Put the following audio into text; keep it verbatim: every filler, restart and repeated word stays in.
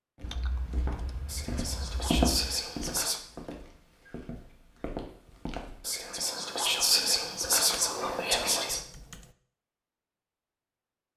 (no speech)